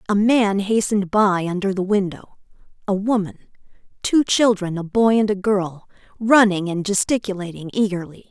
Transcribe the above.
A man hastened by under the window. A woman, 2 children, a boy and a girl, running and gesticulating eagerly.